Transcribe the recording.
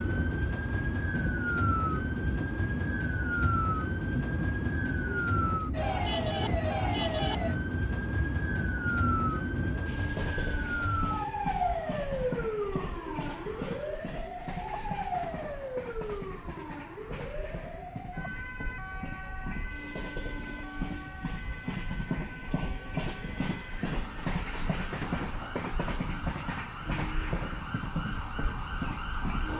(no speech)